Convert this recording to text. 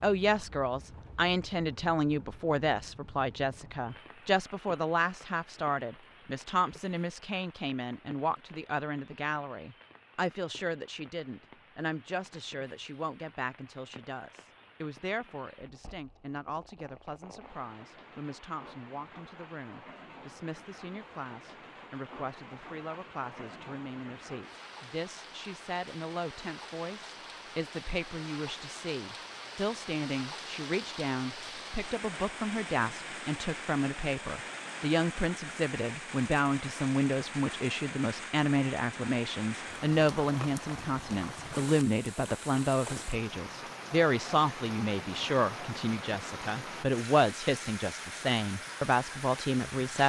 "Oh yes, girls. I intended telling you before this," replied Jessica. Just before the last half started, Miss Thompson and Miss Kane came in and walked to the other end of the gallery. I feel sure that she didn't, and I'm just as sure that she won't get back until she does. It was therefore a distinct and not altogether pleasant surprise when Miss Thompson walked into the room, dismissed the senior class, and requested the 3 lower classes to remain in their seats. "This," she said in a low, tense voice, "is the paper you wish to see." Still standing, she reached down, picked up a book from her desk, and took from it a paper. The young prince exhibited, when bowing to some windows from which issued the most animated acclamations, a noble and handsome countenance, illuminated by the flambeau of his pages. "Very softly, you may be sure," continued Jessica, "but it was hissing just the same. Our basketball team at recess